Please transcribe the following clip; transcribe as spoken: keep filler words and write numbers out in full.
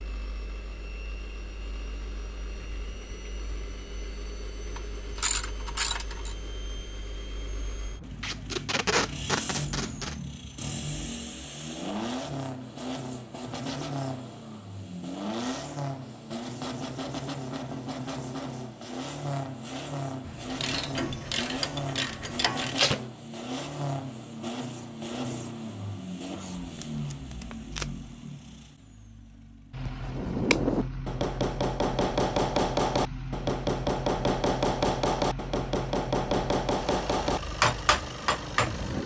(no speech)